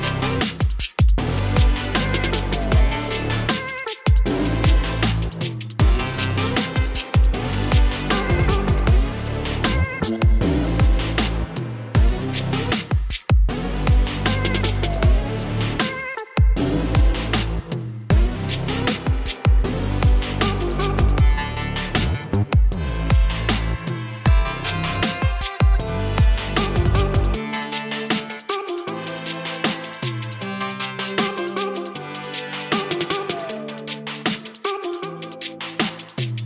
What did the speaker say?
(no speech)